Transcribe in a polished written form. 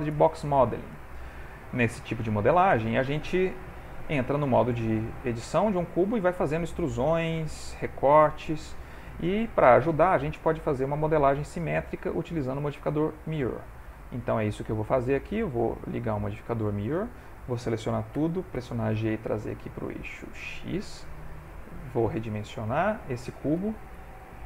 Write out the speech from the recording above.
de Box Modeling. Nesse tipo de modelagem, a gente entra no modo de edição de um cubo e vai fazendo extrusões, recortes, e para ajudar a gente pode fazer uma modelagem simétrica utilizando o modificador Mirror. Então é isso que eu vou fazer aqui, eu vou ligar o modificador Mirror, vou selecionar tudo, pressionar G e trazer aqui para o eixo X, vou redimensionar esse cubo,